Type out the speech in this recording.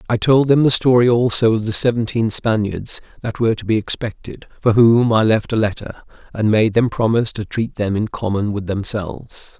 I told them the story also of the 17 Spaniards that were to be expected, for whom I left a letter, and made them promise to treat them in common with themselves.